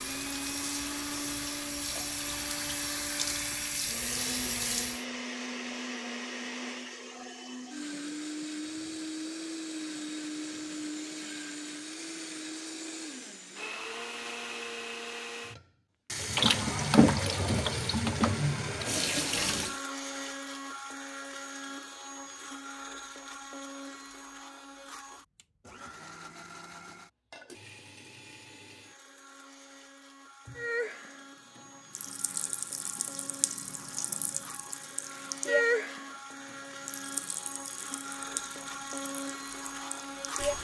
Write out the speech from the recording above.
(no speech)